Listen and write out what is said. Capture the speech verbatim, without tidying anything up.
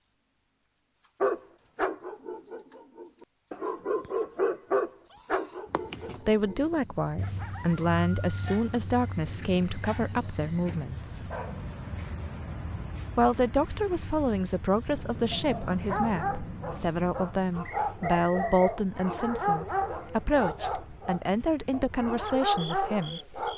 They would do likewise, and land as soon as darkness came to cover up their movements. While the doctor was following the progress of the ship on his map, several of them — Bell, Bolton, and Simpson — approached and entered into conversation with him.